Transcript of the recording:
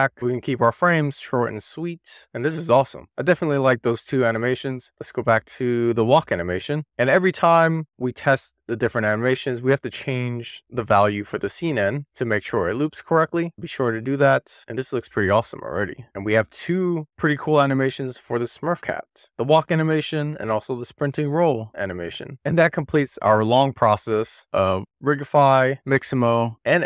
We can keep our frames short and sweet. And this is awesome. I definitely like those two animations. Let's go back to the walk animation. And every time we test the different animations, we have to change the value for the scene end to make sure it loops correctly. Be sure to do that. And this looks pretty awesome already. And we have two pretty cool animations for the Smurf cat, the walk animation and also the sprinting roll animation. And that completes our long process of Rigify, Mixamo, and